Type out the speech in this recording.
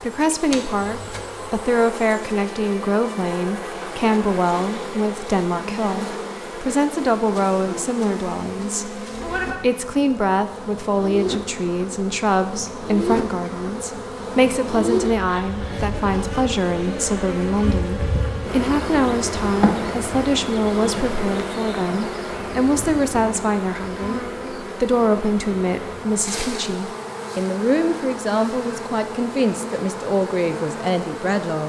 The Crespigny Park, a thoroughfare connecting Grove Lane, Camberwell with Denmark Hill, presents a double row of similar dwellings. Its clean breath, with foliage of trees and shrubs in front gardens, makes it pleasant to the eye that finds pleasure in suburban London. In half an hour's time, a sluttish meal was prepared for them, and whilst they were satisfying their hunger, the door opened to admit Mrs. Peachy. In the room, for example, was quite convinced that Mr. Orgreave was Andy Bradlaugh.